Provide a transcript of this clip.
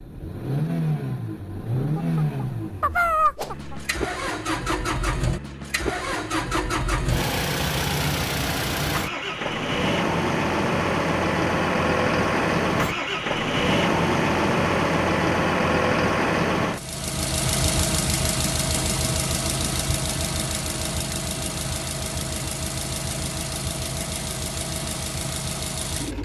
(no speech)